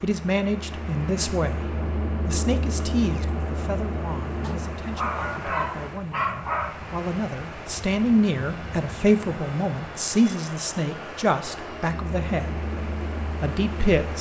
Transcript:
It is managed in this way. The snake is teased with the feather wand and his attention occupied by one man, while another, standing near at a favorable moment, seizes the snake just back of the head. A deep pit